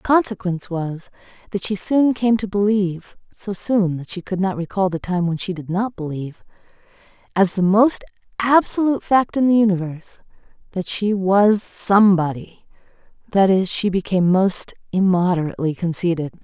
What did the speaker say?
Consequence was that she soon came to believe, so soon that she could not recall the time when she did not believe, as the most absolute fact in the universe, that she was somebody. That is, she became most immoderately conceited.